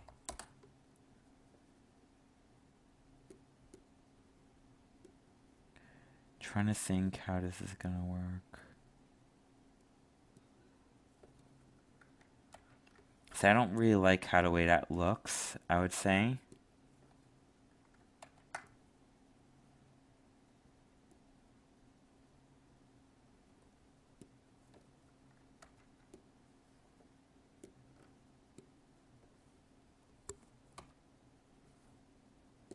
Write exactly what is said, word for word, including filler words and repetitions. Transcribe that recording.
Trying to think how this is gonna work. So I don't really like how the way that looks, I would say.